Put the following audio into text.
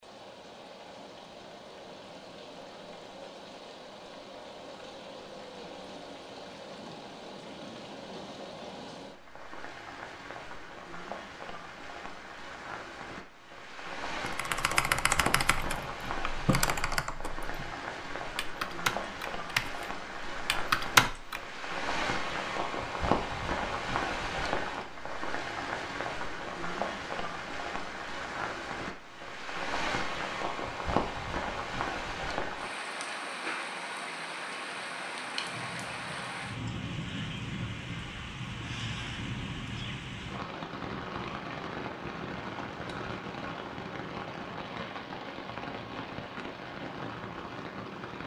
(no speech)